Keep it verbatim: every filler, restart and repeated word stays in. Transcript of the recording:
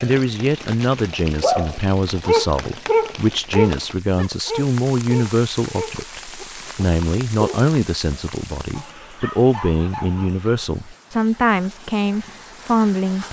There is yet another genus in the powers of the soul, which genus regards a still more universal object, namely, not only the sensible body, but all being in universal. Sometimes came fumbling